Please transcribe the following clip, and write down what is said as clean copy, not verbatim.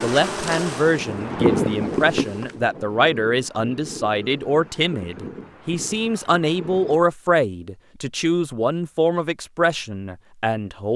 The left-hand version gives the impression that the writer is undecided or timid. He seems unable or afraid to choose one form of expression and